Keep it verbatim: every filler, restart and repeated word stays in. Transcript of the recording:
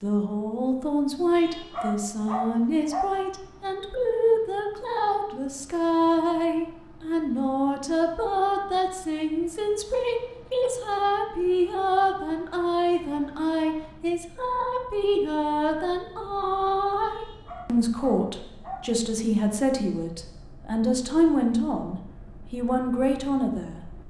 The hawthorn's white, the sun is bright, and blue the cloudless sky. And not a bird that sings in spring is happier than I, than I, is happier than I. He was caught, just as he had said he would, and as time went on, he won great honour there.